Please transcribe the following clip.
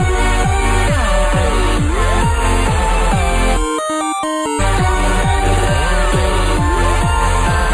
(no speech)